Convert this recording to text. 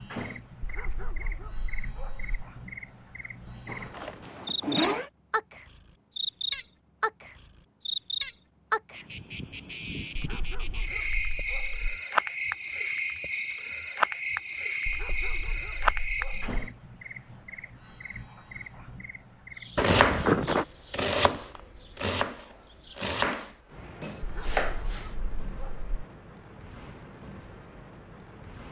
(no speech)